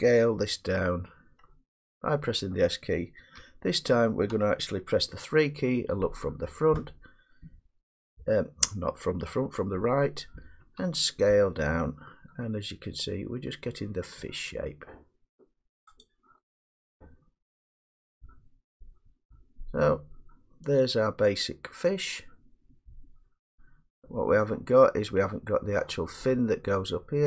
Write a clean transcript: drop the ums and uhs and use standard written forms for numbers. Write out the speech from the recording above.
scale this down by pressing the S key. This time we're going to actually press the 3 key and look from the front, not from the front, from the right, and scale down. And as you can see, we're just getting the fish shape. So there's our basic fish. What we haven't got is we haven't got the actual fin that goes up here.